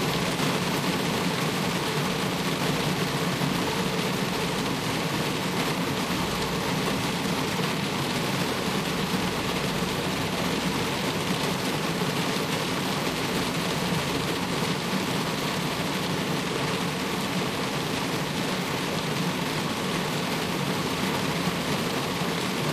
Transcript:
(no speech)